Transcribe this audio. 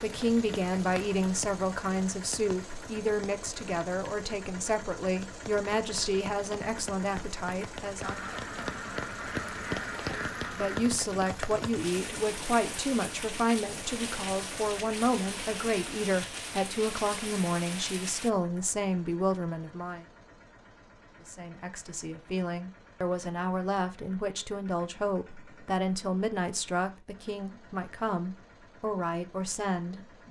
The king began by eating several kinds of soup, either mixed together or taken separately. Your Majesty has an excellent appetite, but you select what you eat with quite too much refinement to be called for one moment a great eater. At 2 o'clock in the morning she was still in the same bewilderment of mind, the same ecstasy of feeling. There was an hour left in which to indulge hope that until midnight struck the king might come, or write, or send,